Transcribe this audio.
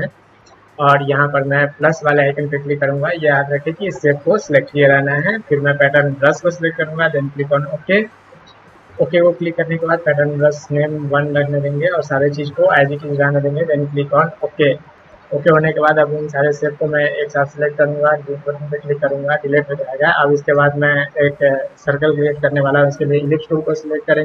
है और यहाँ पर मैं प्लस वाले आइकन पे क्लिक करूंगा। याद रखें कि इस शेप को सिलेक्ट किए रहना है। फिर मैं पैटर्न ब्रश को सिलेक्ट करूंगा, then click on okay. Okay को क्लिक करने के बाद पैटर्न ब्रश नेम 1 लगने देंगे और सारे चीज़ को एज इट इज रहने देंगे, then click on okay. Okay होने के बाद अब इन सारे शेप को मैं एक साथ सिलेक्ट करूंगा, बटन पे क्लिक करूंगा, डिलीट हो जाएगा। अब इसके बाद मैं एक सर्कल क्रिएट करने वाला हूं, उसके लिए इलिप्स टूल को सिलेक्ट करेंगे।